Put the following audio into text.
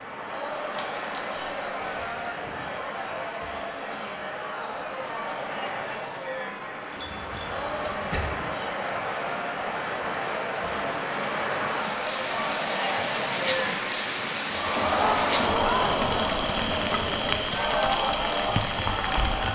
(no speech)